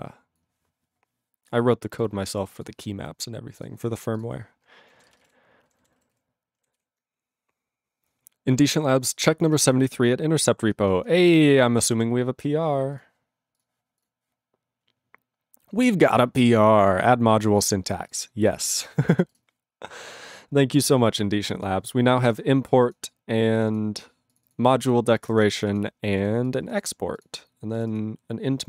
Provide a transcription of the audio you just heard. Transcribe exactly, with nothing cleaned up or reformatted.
Uh, I wrote the code myself for the key maps and everything, for the firmware. Indecent Labs, check number seventy-three at Intercept Repo. Hey, I'm assuming we have a P R. We've got a P R. Add module syntax. Yes. Thank you so much, Indecent Labs. We now have import and module declaration and an export, and then an int